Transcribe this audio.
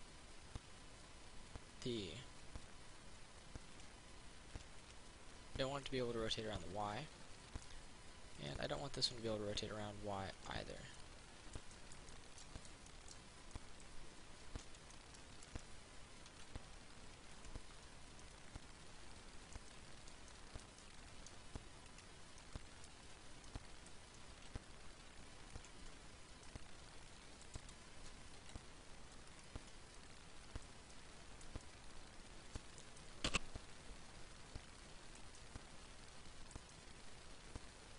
don't want it to be able to rotate around the Y, and I don't want this one to be able to rotate around Y either.